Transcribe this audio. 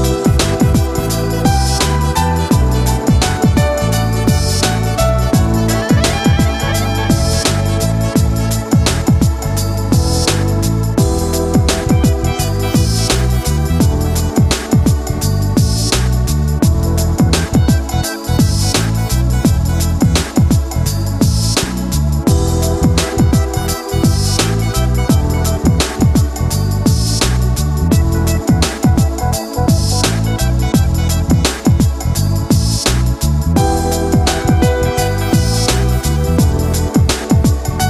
(no speech)